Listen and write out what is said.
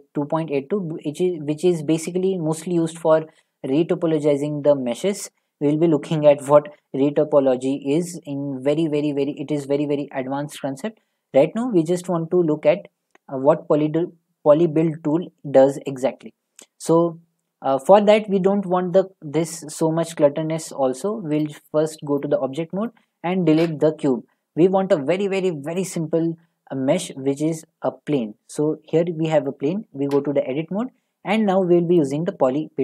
2.82, which is basically mostly used for retopologizing the meshes. We will be looking at what retopology is in very advanced concept. Right now we just want to look at what polybuild tool does exactly. So for that we don't want this so much clutterness also. We'll first go to the object mode and delete the cube. We want a very simple mesh, which is a plane. So here we have a plane. We go to the edit mode, and now we'll be using the polybuild